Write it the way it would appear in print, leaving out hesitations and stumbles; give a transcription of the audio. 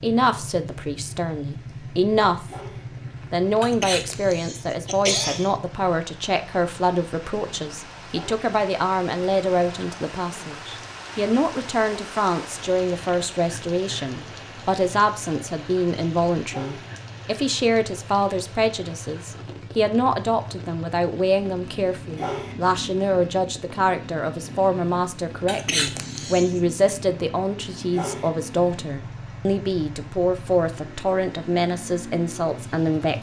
"Enough," said the priest sternly. "Enough." Then, knowing by experience that his voice had not the power to check her flood of reproaches, he took her by the arm and led her out into the passage. He had not returned to France during the First Restoration, but his absence had been involuntary. If he shared his father's prejudices, he had not adopted them without weighing them carefully. Lacheneur judged the character of his former master correctly when he resisted the entreaties of his daughter, only be to pour forth a torrent of menaces, insults, and invectives.